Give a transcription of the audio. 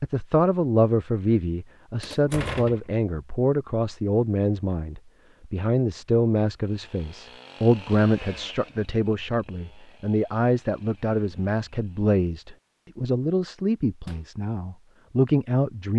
At the thought of a lover for Vivi, a sudden flood of anger poured across the old man's mind. Behind the still mask of his face, old Grammont had struck the table sharply, and the eyes that looked out of his mask had blazed. It was a little sleepy place now, looking out dreamily